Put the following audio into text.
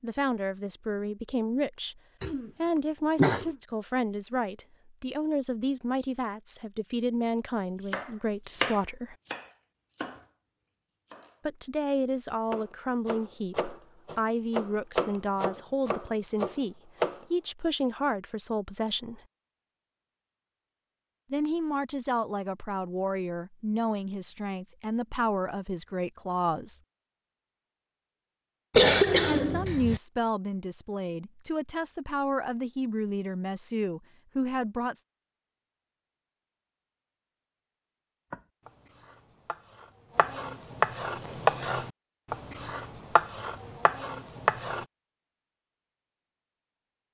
the founder of this brewery, became rich. And if my statistical friend is right, the owners of these mighty vats have defeated mankind with great slaughter. But today it is all a crumbling heap. Ivy, Rooks, and Dawes hold the place in fee, each pushing hard for sole possession. Then he marches out like a proud warrior, knowing his strength and the power of his great claws. Had some new spell been displayed to attest the power of the Hebrew leader Mesu, who had brought